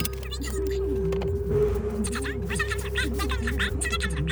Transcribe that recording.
(no speech)